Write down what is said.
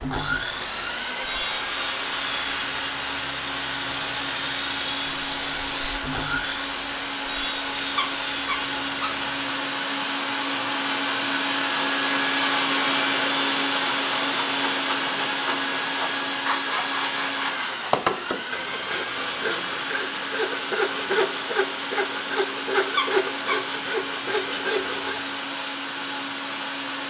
(no speech)